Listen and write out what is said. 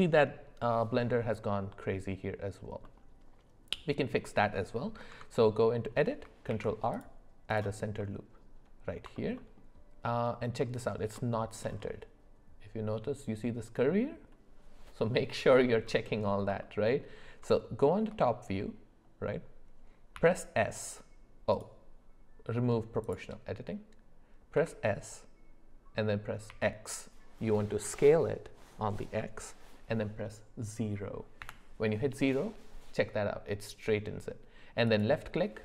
See that Blender has gone crazy here as well. We can fix that as well. So go into Edit, Control R, add a center loop right here, and check this out. It's not centered. If you notice, you see this curve here. So make sure you're checking all that, right? So go on the top view, right? Press S. Oh, remove proportional editing. Press S, and then press X. You want to scale it on the X, and then press 0. When you hit 0, check that out. It straightens it. And then left click